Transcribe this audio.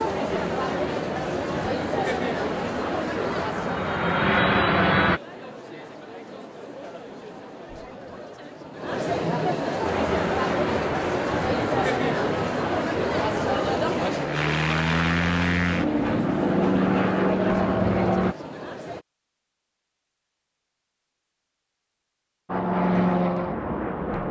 (no speech)